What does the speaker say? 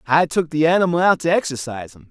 I took the animal out to exercise him.